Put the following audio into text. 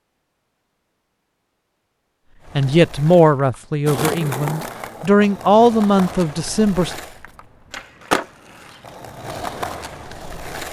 And yet more roughly over England, during all the month of December.